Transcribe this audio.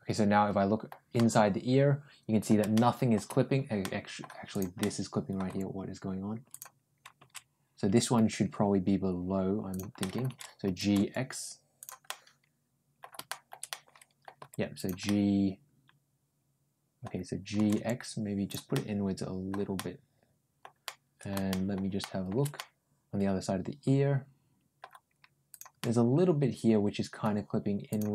Okay, so now if I look inside the ear, you can see that nothing is clipping. Actually, this is clipping right here. What is going on? So this one should probably be below, I'm thinking. So GX. Yep, so G. Okay, so GX, maybe just put it inwards a little bit. And let me just have a look on the other side of the ear. There's a little bit here which is kind of clipping inwards.